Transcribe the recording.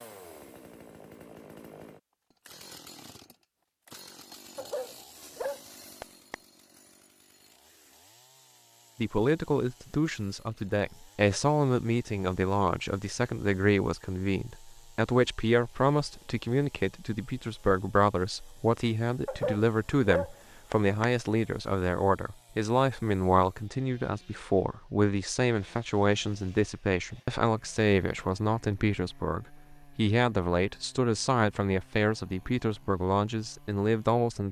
The political institutions of today. A solemn meeting of the Lodge of the Second Degree was convened, at which Pierre promised to communicate to the Petersburg Brothers what he had to deliver to them from the highest leaders of their order. His life, meanwhile, continued as before, with the same infatuations and dissipation. If Alexeyevich was not in Petersburg, he had of late stood aside from the affairs of the Petersburg lodges and lived almost